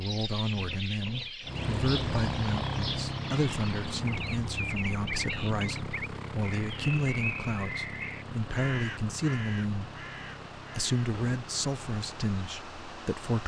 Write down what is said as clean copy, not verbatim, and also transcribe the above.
rolled onward, and then, reverbed by the mountains, other thunder seemed to answer from the opposite horizon, while the accumulating clouds, entirely concealing the moon, assumed a red, sulphurous tinge that foretold